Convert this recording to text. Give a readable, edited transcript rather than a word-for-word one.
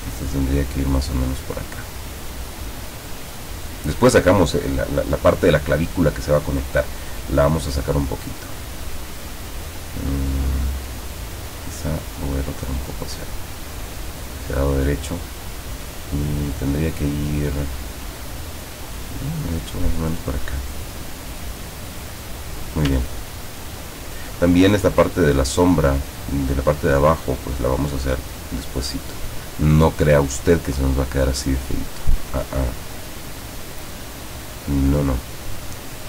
Esto tendría que ir más o menos por acá. Después sacamos la parte de la clavícula que se va a conectar. La vamos a sacar un poquito. Quizá lo voy a rotar un poco hacia el lado derecho. Y tendría que ir de hecho más o menos por acá. Muy bien. También esta parte de la sombra de la parte de abajo, pues la vamos a hacer despuesito. No crea usted que se nos va a quedar así de feito. No.